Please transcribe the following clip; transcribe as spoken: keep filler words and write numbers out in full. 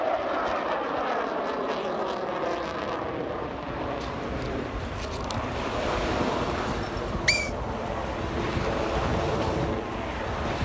(no speech)